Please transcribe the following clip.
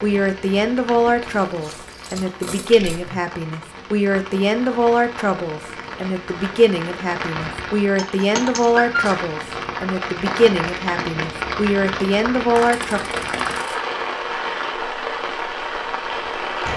We are at the end of all our troubles, and at the beginning of happiness. We are at the end of all our troubles, and at the beginning of happiness. We are at the end of all our troubles, and at the beginning of happiness. We are at the end of all our troubles.